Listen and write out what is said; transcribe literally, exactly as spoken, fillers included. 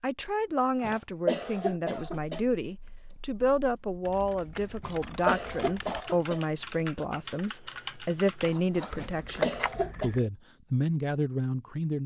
I tried long afterward, thinking that it was my duty, to build up a wall of difficult doctrines over my spring blossoms, as if they needed protection. Then the men gathered round, craned their